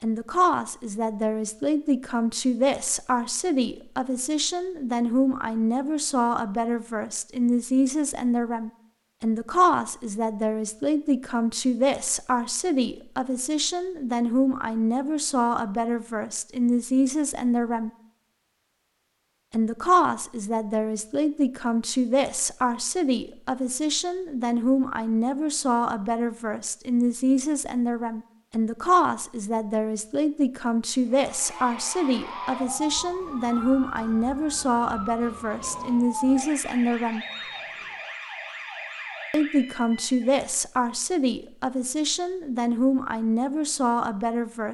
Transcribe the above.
And the cause is that there is lately come to this, our city, a physician than whom I never saw a better versed in diseases and their remedies. And the cause is that there is lately come to this, our city, a physician than whom I never saw a better versed in diseases and their remedies. And the cause is that there is lately come to this, our city, a physician than whom I never saw a better versed in diseases and their remedies. And the cause is that there is lately come to this, our city, a physician than whom I never saw a better versed in diseases and their remedies. Lately come to this, our city, a physician than whom I never saw a better versed